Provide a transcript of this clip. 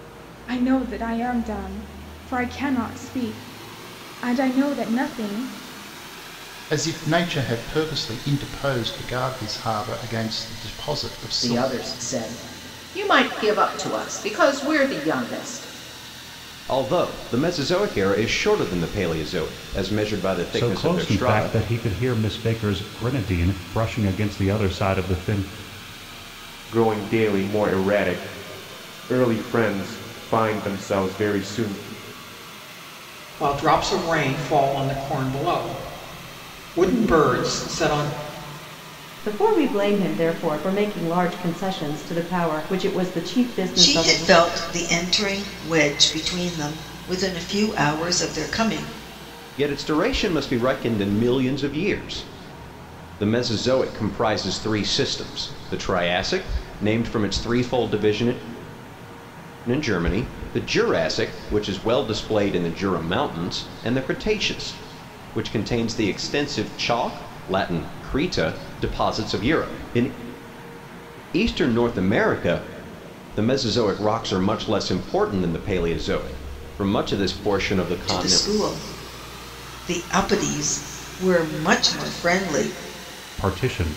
I know that I am dumb, for I cannot speak, and I know that nothing... As if nature had purposely interposed to guard this harbour against the deposit of silk. The others said, "You might give up to us, because we're the youngest." Although the Mesozoic era is shorter than the Paleozoic, as measured by the thickness of their strata. So close, in fact, that he could hear Miss Baker's grenadine brushing against the other side of the thin... Growing daily more erratic, early friends find themselves very soon. While drops of rain fall on the corn below. Wooden birds set on... Before we blame him, therefore, for making large concessions to the power which it was the chief business of... She had felt the entering wedge between them within a few hours of their coming. Yet its duration must be reckoned in millions of years. The Mesozoic comprises 3 systems. The Triassic, named from its threefold division in Germany, the Jurassic, which is well displayed in the Jura Mountains, and the Cretaceous, which contains the extensive chalk, Latin Creta, deposits of Europe. In eastern North America, the Mesozoic rocks are much less important than the Paleozoic. For much of this portion of the continent... To the school, the Upides were much more friendly. Partition